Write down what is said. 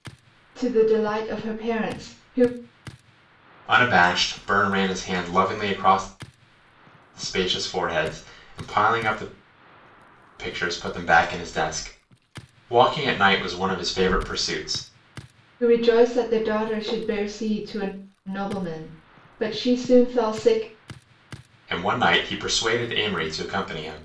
To the delight of her parents, who... Unabashed, Byrne ran his hand lovingly across the spacious foreheads, and piling up the pictures, put them back in his desk. Walking at night was one of his favorite pursuits. Who rejoiced that their daughter should bear seed to a nobleman, but she soon fell sick. And one night he persuaded Amory to accompany him.